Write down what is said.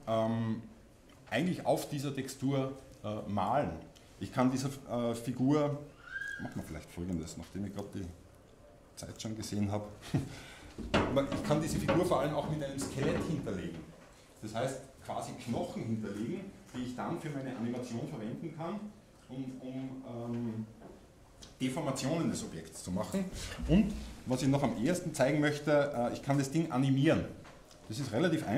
eigentlich auf dieser Textur malen. Ich kann dieser Figur, machen wir vielleicht Folgendes, nachdem ich gerade die Zeit schon gesehen habe, ich kann diese Figur vor allem auch mit einem Skelett hinterlegen. Das heißt, quasi Knochen hinterlegen, die ich dann für meine Animation verwenden kann, um Deformationen des Objekts zu machen. Und was ich noch am ehesten zeigen möchte, ich kann das Ding animieren. Das ist relativ einfach.